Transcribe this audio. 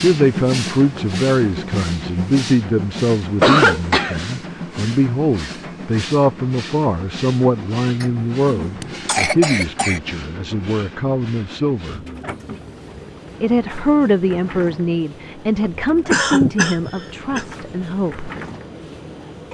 Here they found fruits of various kinds, and busied themselves with eating of them. And behold, they saw from afar, somewhat lying in the road, a hideous creature, as it were a column of silver. It had heard of the emperor's need, and had come to sing to him of trust and hope.